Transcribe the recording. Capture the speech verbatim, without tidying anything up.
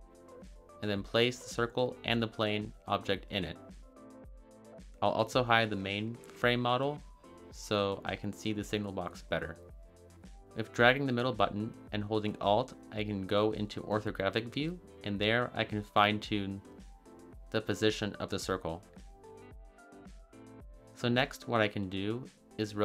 and then place the circle and the plane object in it. I'll also hide the main frame model so I can see the signal box better. With dragging the middle button and holding Alt, I can go into orthographic view, and there I can fine-tune the position of the circle. So next, what I can do is